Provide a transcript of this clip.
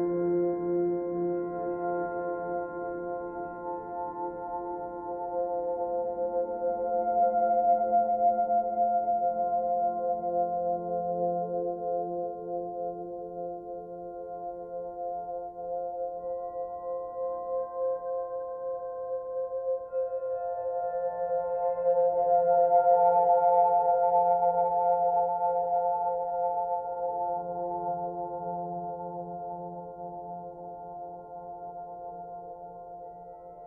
(no speech)